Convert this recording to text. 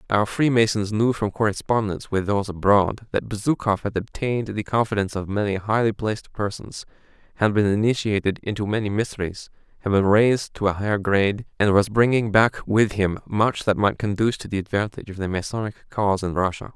Our Freemasons knew from correspondence with those abroad that Bezúkhov had obtained the confidence of many highly placed persons, had been initiated into many mysteries, had been raised to a higher grade, and was bringing back with him much that might conduce to the advantage of the Masonic cause in Russia.